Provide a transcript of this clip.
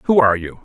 Who are you?